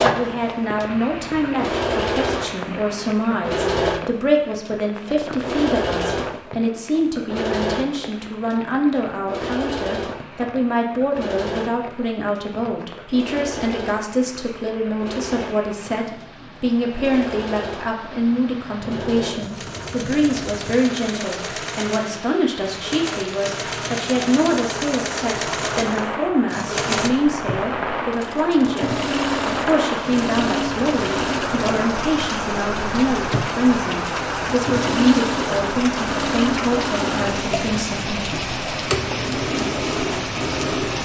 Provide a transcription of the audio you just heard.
We had now no time left for question or surmise. The brig was within 50 feet of us, and it seemed to be her intention to run under our counter, that we might board her without putting out a boat. Peters and Augustus took little notice of what he said, being apparently lapped up in moody contemplation. The breeze was very gentle, and what astonished us chiefly was that she had no other sails set than her foremast and mainsail, with a flying jib. Of course she came down but slowly, and our impatience amounted nearly to frenzy. This was immediately opened, and the faint hope of a passage came suddenly.